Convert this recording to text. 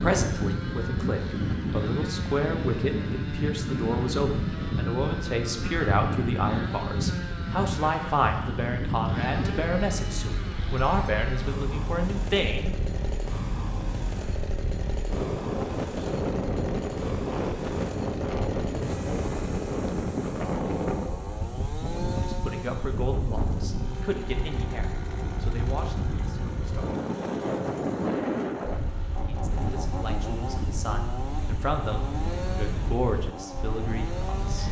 Presently, with a click, a little square wicket pierced the door was opened, and a woman's face peered out through the iron bars. "How shall I find the Baron Conrad to bear a message to, when our Baron has been looking for him in vain?" She was putting up her golden locks and couldn't get any air, so they watched the priest as he started to walk along the beams that glistened like jewels in the sun. In front of them, a gorgeous filigree cross.